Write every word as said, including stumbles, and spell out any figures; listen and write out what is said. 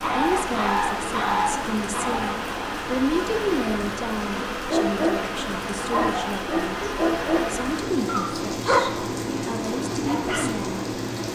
These waves of sounds from the sea were immediately lowered down in the direction of the storage levels, some to be fresh, others to be the same.